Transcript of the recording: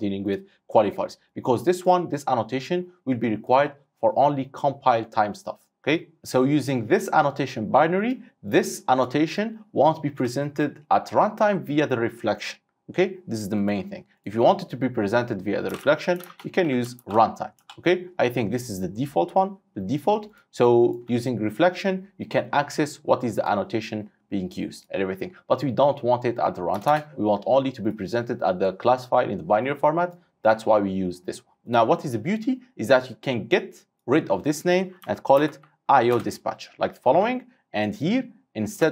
dealing with qualifiers, because this annotation will be required for only compile time stuff. Okay, so using this annotation binary, this annotation won't be presented at runtime via the reflection. Okay, this is the main thing. If you want it to be presented via the reflection, you can use runtime. Okay, I think this is the default one, the default. So using reflection, you can access what is the annotation being used and everything. But we don't want it at the runtime. We want only to be presented at the class file in the binary format. That's why we use this one. Now, what is the beauty is that you can get rid of this name and call it IO dispatcher, like the following. And here, instead